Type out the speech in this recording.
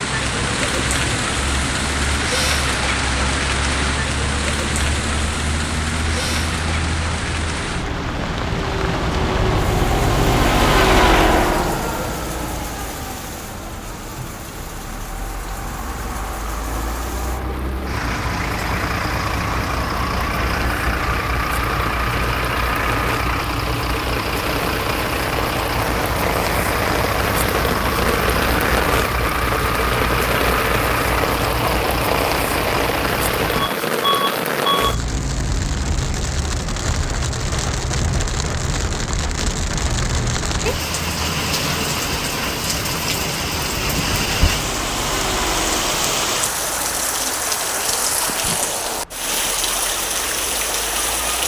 (no speech)